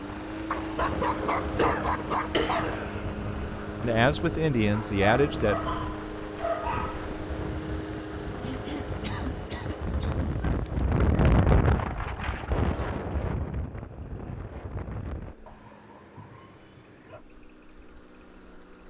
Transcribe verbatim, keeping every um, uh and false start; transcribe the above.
And as with Indians, the adage that